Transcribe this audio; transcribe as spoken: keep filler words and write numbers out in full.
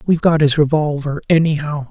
We've got his revolver anyhow.